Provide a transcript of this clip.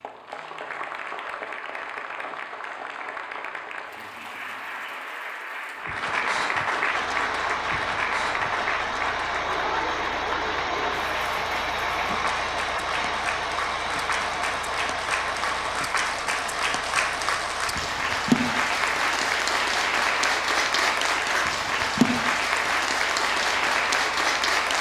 (no speech)